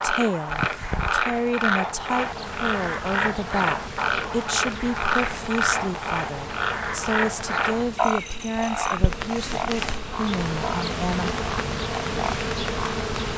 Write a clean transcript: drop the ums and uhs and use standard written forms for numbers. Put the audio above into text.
TAIL carried in a tight curl over the back. It should be profusely feathered, so as to give the appearance of a beautiful plume on animal.